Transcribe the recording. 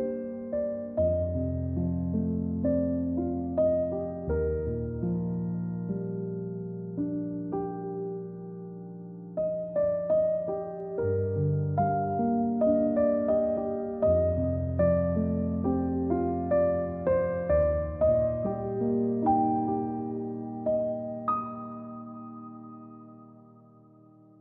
(no speech)